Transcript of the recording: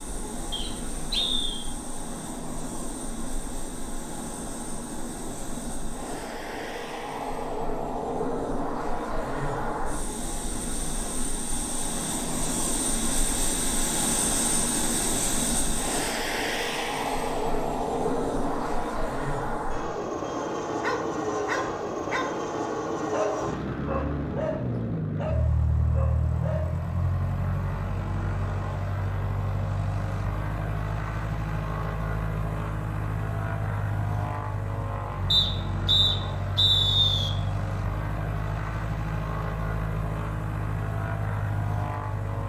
(no speech)